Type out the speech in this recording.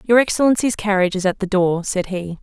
"Your Excellency's carriage is at the door," said he.